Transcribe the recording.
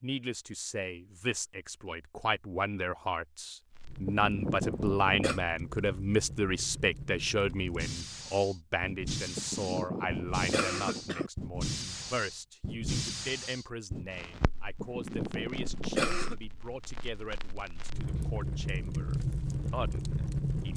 Needless to say, this exploit quite won their hearts. None but a blind man could have missed the respect they showed me when, all bandaged and sore, I lined them up next morning. First, using the dead Emperor's name, I caused the various chiefs to be brought together at once to the court chamber. Pardon, in